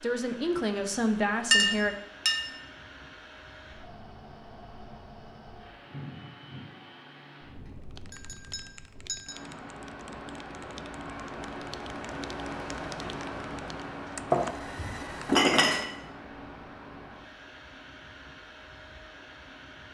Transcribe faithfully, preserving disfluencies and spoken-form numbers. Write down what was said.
There was an inkling of some vast inherent...